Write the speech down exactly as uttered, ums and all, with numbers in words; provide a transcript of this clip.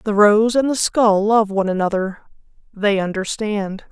The rose and the skull love one another. They understand.